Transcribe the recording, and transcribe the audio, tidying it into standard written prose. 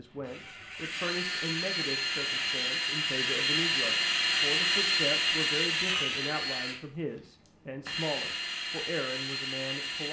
went, it furnished a negative circumstance in favor of the Negro, for the footsteps were very different in outline from his, and smaller, for Aaron was a man